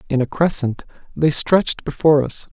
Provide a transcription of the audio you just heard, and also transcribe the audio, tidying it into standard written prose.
In a crescent, they stretched before us,